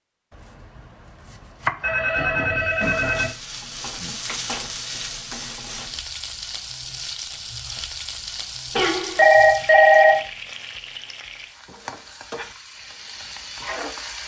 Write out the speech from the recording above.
(no speech)